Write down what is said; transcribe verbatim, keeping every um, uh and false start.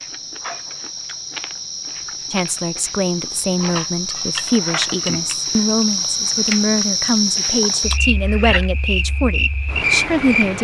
Chancellor exclaimed at the same moment with feverish eagerness. In romances where the murder comes at page fifteen and the wedding at page forty, surely they're